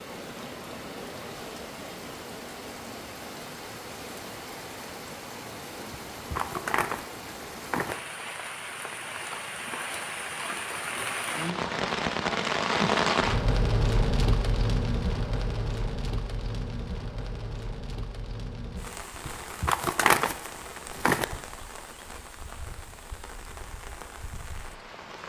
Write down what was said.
(no speech)